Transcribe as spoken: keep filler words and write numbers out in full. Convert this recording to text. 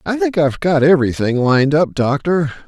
I think I've got everything lined up, Doctor.